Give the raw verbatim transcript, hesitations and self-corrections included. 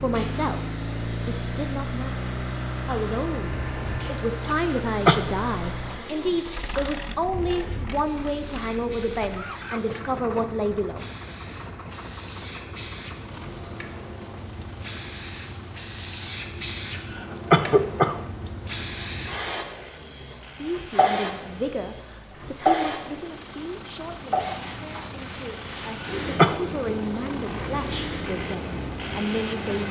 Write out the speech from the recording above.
For myself, it did not matter. I was old. It was time that I should die. Indeed, there was only one way to hang over the bend and discover what lay below. Beauty and vigor, but we must within a few short minutes turn into a heap of quivering mangled flesh to a bend, and then they